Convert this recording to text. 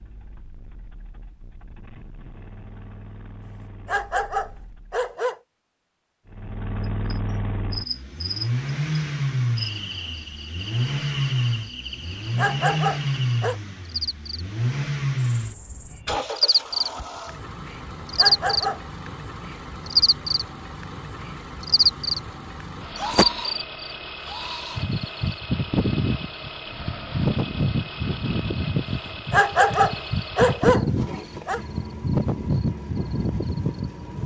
(no speech)